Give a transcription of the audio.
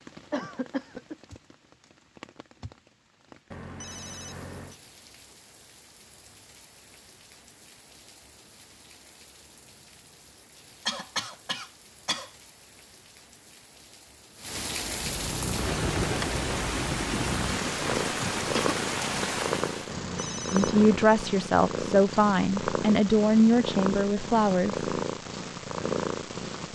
Do you dress yourself so fine, and adorn your chamber with flowers?